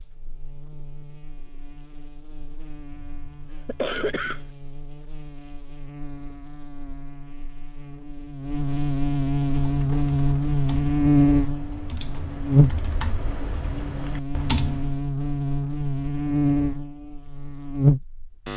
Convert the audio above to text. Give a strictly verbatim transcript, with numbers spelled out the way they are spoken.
(no speech)